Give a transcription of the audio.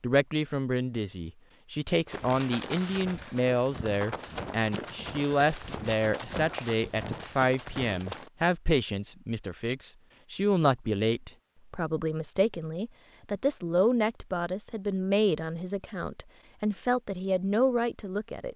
directly from Brindisi. She takes on the Indian males there, and she left there Saturday at 5 p.m. Have patience, Mr. Fix. She will not be late. Probably mistakenly, that this low-necked bodice had been made on his account, and felt that he had no right to look at it.